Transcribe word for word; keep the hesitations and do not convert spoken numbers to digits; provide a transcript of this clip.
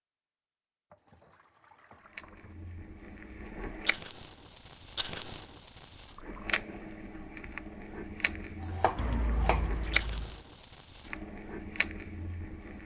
(no speech)